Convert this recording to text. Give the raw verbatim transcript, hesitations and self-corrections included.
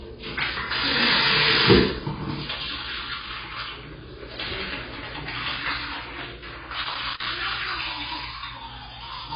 (no speech)